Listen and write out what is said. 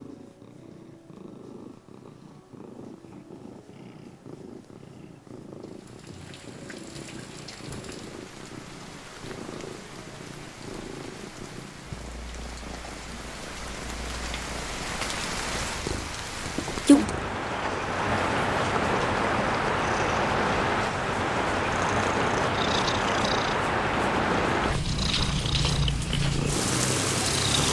(no speech)